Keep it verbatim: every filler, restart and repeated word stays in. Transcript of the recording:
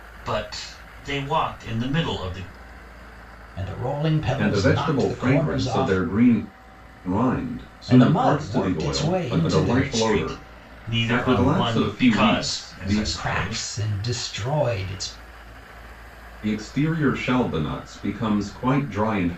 But they walked in the middle of the... And the rolling pebbles and the vegetable the fragrance of their green rind soon imparts to the oil a delightful odor. Neither After the lapse of a few weeks, these cracks and destroyed its... The exterior shell of the nuts becomes quite dry and